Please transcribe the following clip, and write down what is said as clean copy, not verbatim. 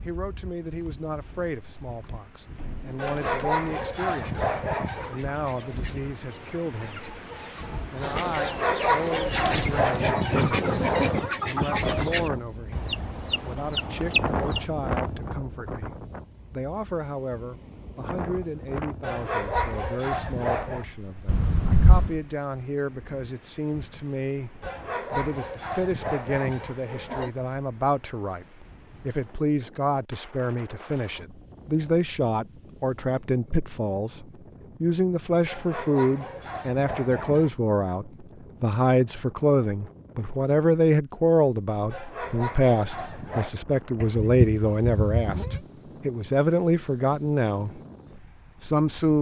He wrote to me that he was not afraid of smallpox and wanted to gain the experience, and now the disease has killed him, and I, old and grey and indifferent, am left to mourn over him, without a chick or child to comfort me. They offer, however, 180,000 for a very small portion of them. I copy it down here because it seems to me that it is the fittest beginning to the history that I am about to write, if it please God to spare me to finish it. These they shot, or trapped in pitfalls, using the flesh for food, and after their clothes wore out, the hides for clothing. But whatever they had quarrelled about in the past, I suspect it was a lady, though I never asked. It was evidently forgotten now. Some soon